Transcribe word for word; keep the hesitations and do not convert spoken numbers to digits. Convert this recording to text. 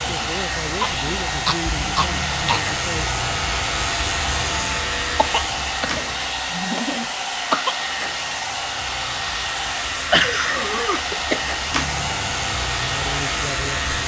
Can't verify this, but he got the food in the tank. See what it says. Not on this level.